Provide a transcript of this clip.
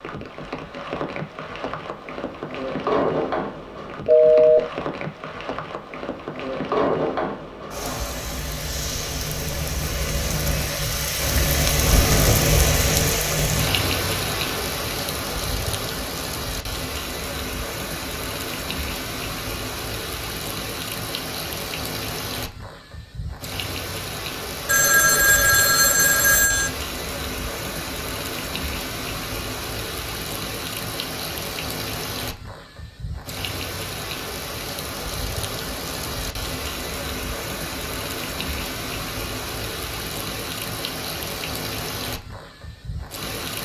(no speech)